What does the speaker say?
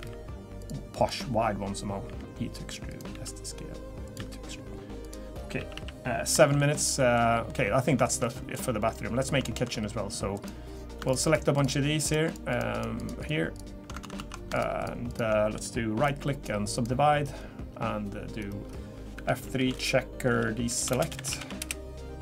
posh wide one somehow. Heat extrude, SD scale, heat extrude. Okay, 7 minutes. Okay, I think that's it for the bathroom. Let's make a kitchen as well. So we'll select a bunch of these here, and let's do right click and subdivide, and do F3 checker deselect.